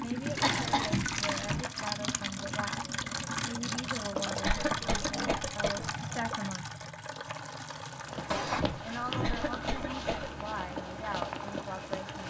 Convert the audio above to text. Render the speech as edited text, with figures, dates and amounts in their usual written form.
Maybe a place where every shadow can relax. Maybe these are the waters of Ocean or Sacramento. And although there won't be many that fly, no doubt, raindrops are a thing.